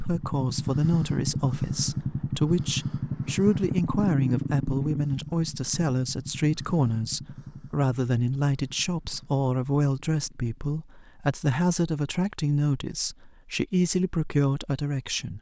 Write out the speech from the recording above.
her course for the notary's office, to which, shrewdly inquiring of apple women and oyster sellers at street corners, rather than in lighted shops or of well-dressed people, at the hazard of attracting notice, she easily procured a direction.